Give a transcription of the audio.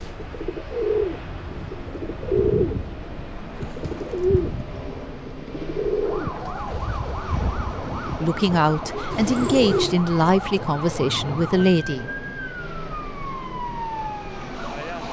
looking out and engaged in lively conversation with a lady.